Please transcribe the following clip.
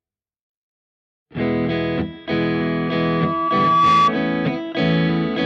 (no speech)